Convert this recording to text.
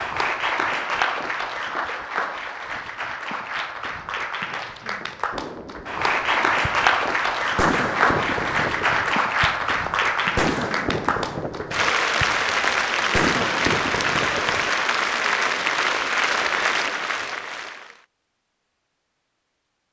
(no speech)